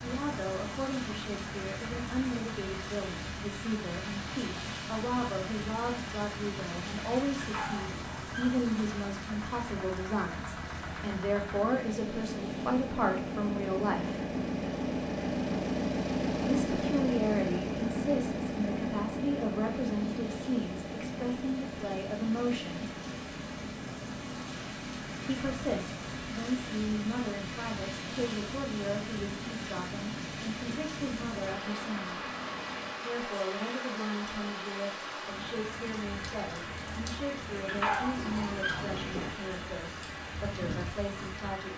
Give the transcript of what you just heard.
Yeah, though, according to Shakespeare, is an unmitigated villain, deceiver, and thief, a robber who robs gladly will and always succeeds even in his most impossible designs, and therefore is a person quite apart from real life. This peculiarity consists in the capacity of representative scenes expressing the play of emotions. He persists, then seeing his mother in private, kills a courtier who was eavesdropping, and convicts his mother of her sin. Therefore, whenever the blind come here, as Shakespeare may say, in Shakespeare there is no expression of character, but there are places tragic